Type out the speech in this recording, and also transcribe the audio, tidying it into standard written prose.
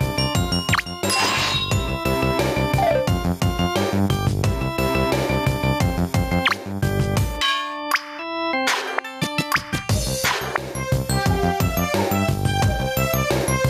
(no speech)